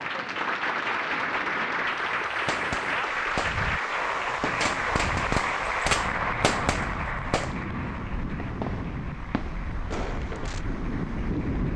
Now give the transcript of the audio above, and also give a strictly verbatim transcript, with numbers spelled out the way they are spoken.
(no speech)